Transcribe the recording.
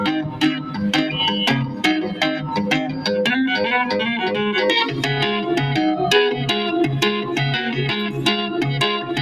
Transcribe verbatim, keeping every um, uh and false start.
(no speech)